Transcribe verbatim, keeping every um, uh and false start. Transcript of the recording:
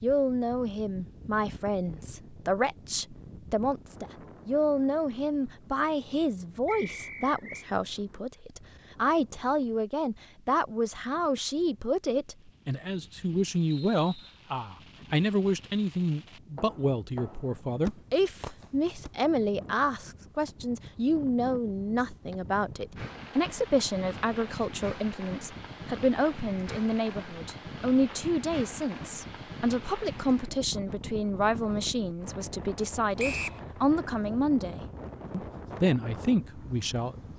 You'll know him, my friends, the wretch, the monster. You'll know him by his voice. That was how she put it. I tell you again, that was how she put it. And as to wishing you well, ah, I never wished anything but well to your poor father. If Miss Emily asks questions, you know nothing about it. An exhibition of agricultural implements had been opened in the neighbourhood only two days since, and a public competition between rival machines was to be decided on the coming Monday. Then I think we shall